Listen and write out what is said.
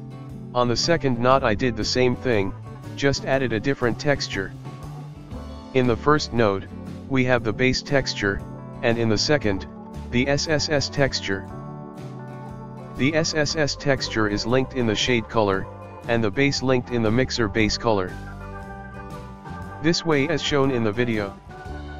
On the second knot I did the same thing, just added a different texture. In the first node, we have the base texture, and in the second, the SSS texture. The SSS texture is linked in the shade color, and the base linked in the mixer base color. This way as shown in the video.